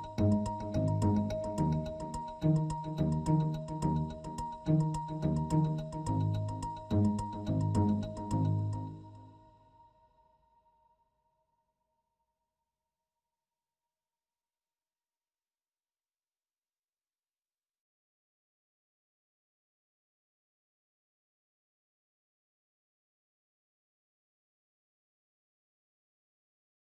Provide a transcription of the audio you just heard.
(no speech)